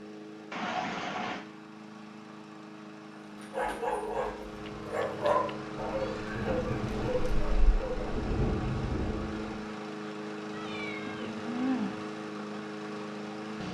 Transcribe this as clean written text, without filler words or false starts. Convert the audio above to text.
(no speech)